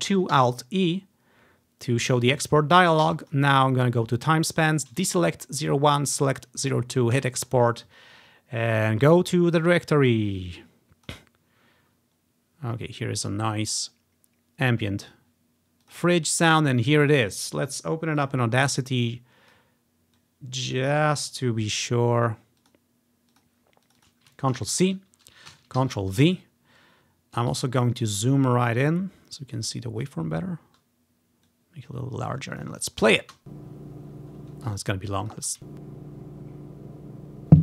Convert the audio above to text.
2 Alt E to show the export dialog. Now I'm going to go to time spans, deselect 01, select 02, hit export, and go to the directory. Okay, here is a nice ambient fridge sound, and here it is. Let's open it up in Audacity just to be sure. Control-C, Control-V. I'm also going to zoom right in so you can see the waveform better. Make it a little larger, and let's play it. Oh, it's going to be long.